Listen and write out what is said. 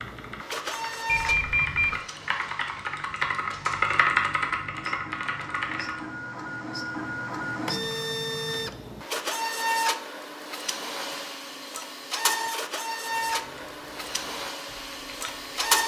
(no speech)